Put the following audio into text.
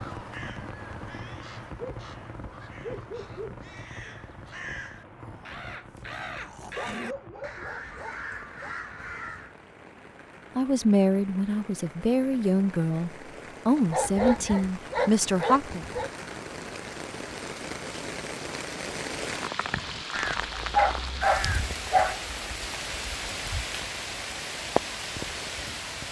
I was married when I was a very young girl, only 17, Mr. Hopper.